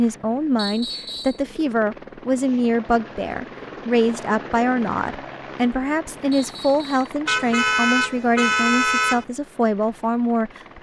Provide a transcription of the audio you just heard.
his own mind that the fever was a mere bugbear, raised up by Arnaud, and perhaps in his full health and strength, almost regarding illness itself as a foible far more